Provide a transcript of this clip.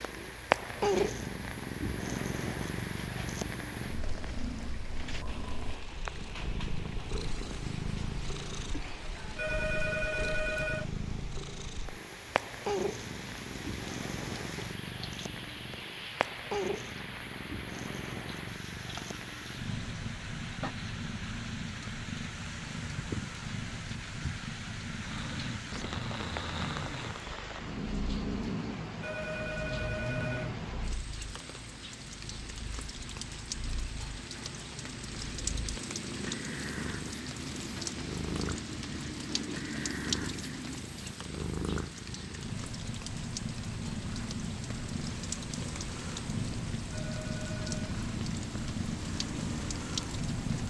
(no speech)